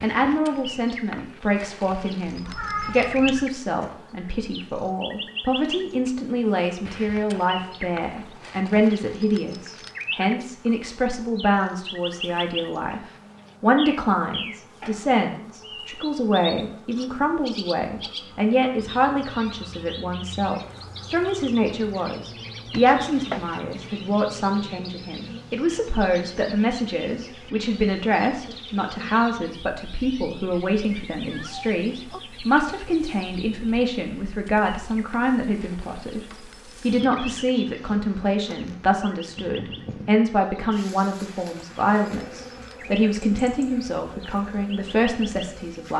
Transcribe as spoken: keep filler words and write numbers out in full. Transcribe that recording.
An admirable sentiment breaks forth in him, forgetfulness of self and pity for all. Poverty instantly lays material life bare and renders it hideous, hence inexpressible bounds towards the ideal life. One declines, descends, trickles away, even crumbles away, and yet is hardly conscious of it oneself. Strong as his nature was, the absence of Marius had wrought some change in him. It was supposed that the messages, which had been addressed, not to houses but to people who were waiting for them in the street, must have contained information with regard to some crime that had been plotted. He did not perceive that contemplation, thus understood, ends by becoming one of the forms of idleness, that he was contenting himself with conquering the first necessities of life.